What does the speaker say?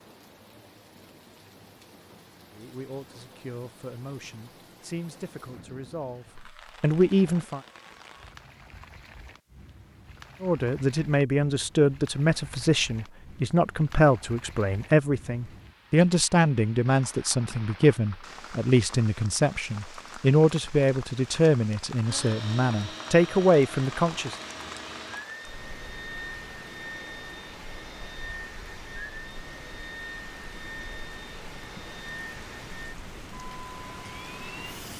we ought to secure for emotion seems difficult to resolve, and we even find in order that it may be understood that a metaphysician is not compelled to explain everything. The understanding demands that something be given, at least in the conception, in order to be able to determine it in a certain manner. Take away from the conscious